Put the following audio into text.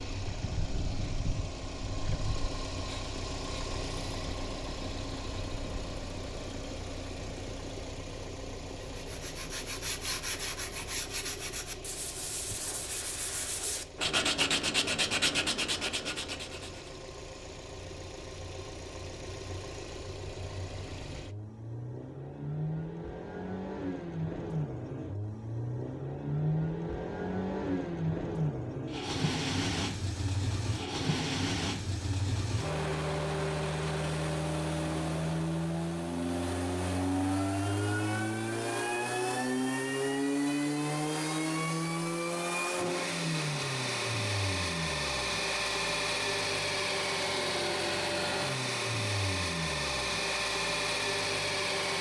(no speech)